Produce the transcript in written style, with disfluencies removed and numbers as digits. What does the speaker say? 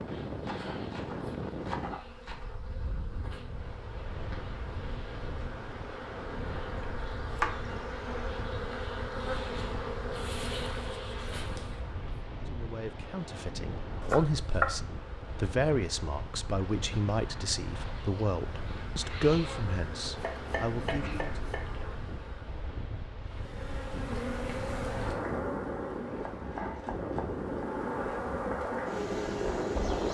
Counterfeiting on his person the various marks by which he might deceive the world. Just go from hence, I will give you it.